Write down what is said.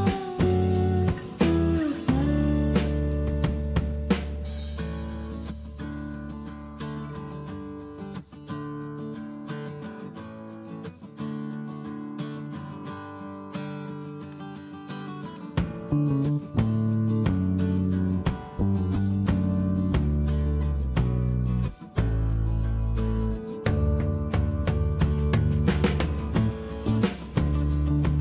(no speech)